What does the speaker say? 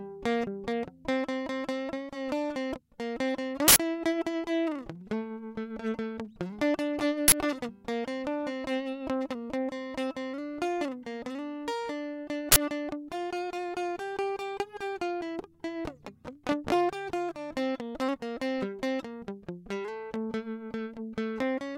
(no speech)